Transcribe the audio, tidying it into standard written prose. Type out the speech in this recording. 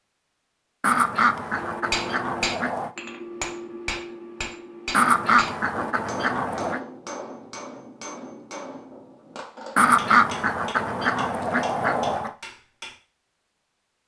(no speech)